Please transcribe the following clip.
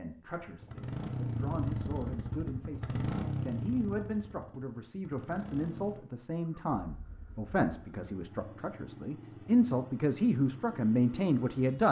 and treacherously had drawn his sword and stood and faced him, then he who had been struck would have received offense and insult at the same time. Offense because he was struck treacherously, insult because he who struck him maintained what he had done.